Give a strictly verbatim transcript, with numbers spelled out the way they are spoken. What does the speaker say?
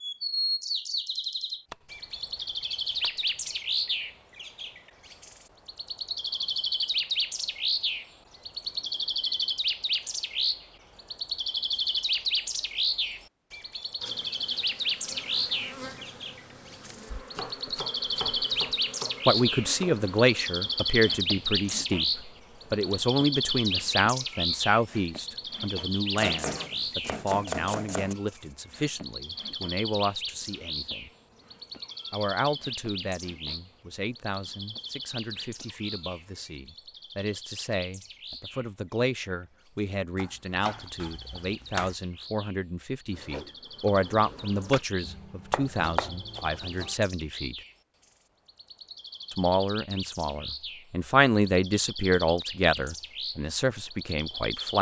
What we could see of the glacier appeared to be pretty steep, but it was only between the south and southeast, under the new land, that the fog now and again lifted sufficiently to enable us to see anything. Our altitude that evening was eight thousand six hundred fifty feet above the sea. That is to say, at the foot of the glacier we had reached an altitude of eight thousand four hundred fifty feet, or a drop from the Butchers of two thousand five hundred seventy feet. Smaller and smaller, and finally they disappeared altogether, and the surface became quite flat.